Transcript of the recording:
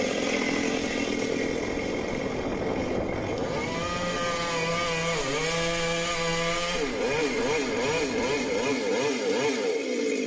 (no speech)